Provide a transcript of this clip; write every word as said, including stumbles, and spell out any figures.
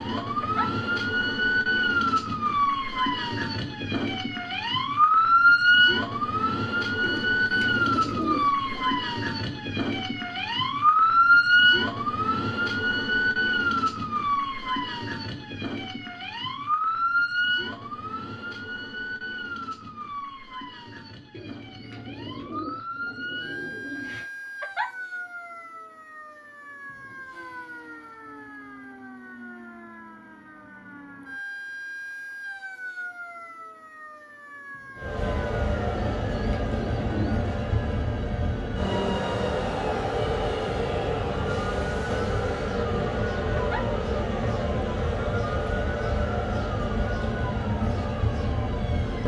(no speech)